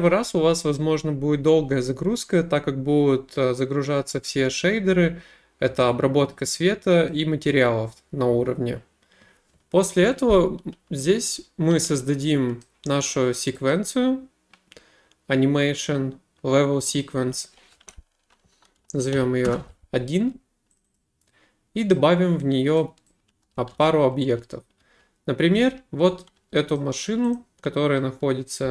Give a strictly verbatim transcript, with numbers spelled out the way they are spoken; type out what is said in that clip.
раз у вас, возможно, будет долгая загрузка, так как будут загружаться все шейдеры, это обработка света и материалов на уровне. После этого здесь мы создадим нашу секвенцию, Animation Level Sequence, назовем ее один, и добавим в нее пару объектов. Например, вот эту машину, которая находится